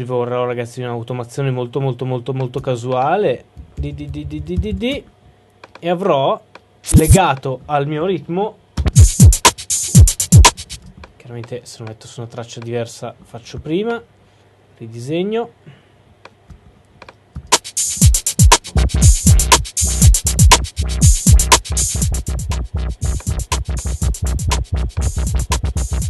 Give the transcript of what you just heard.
Vorrò, ragazzi, un'automazione molto casuale. E avrò legato al mio ritmo. Chiaramente se lo metto su una traccia diversa faccio prima. Ridisegno.